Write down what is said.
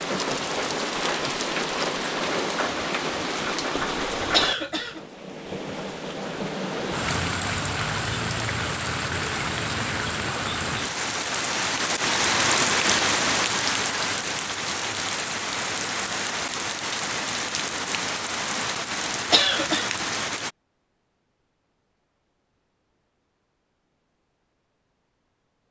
(no speech)